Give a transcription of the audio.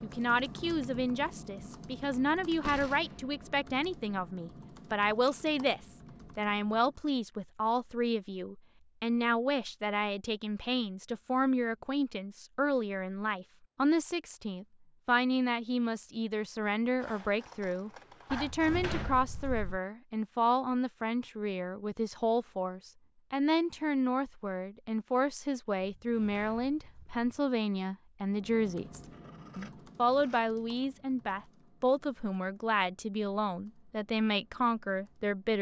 You cannot accuse of injustice, because none of you had a right to expect anything of me. But I will say this, that I am well pleased with all three of you, and now wish that I had taken pains to form your acquaintance earlier in life." On the 16th, finding that he must either surrender or break through, he determined to cross the river and fall on the French rear with his whole force, and then turn northward and force his way through Maryland, Pennsylvania, and the Jerseys, followed by Louise and Beth, both of whom were glad to be alone, that they might conquer their bitter